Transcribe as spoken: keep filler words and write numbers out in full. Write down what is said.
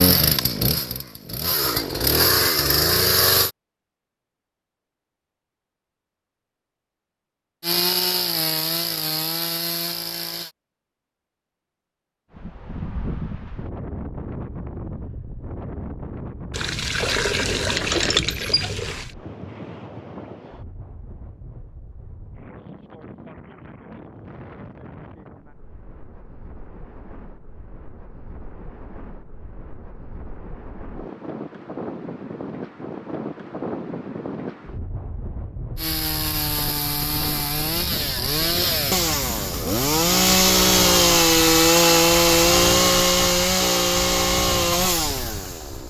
(no speech)